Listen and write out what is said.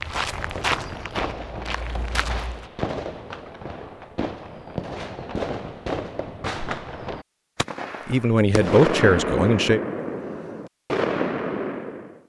Even when he had both chairs going and shake.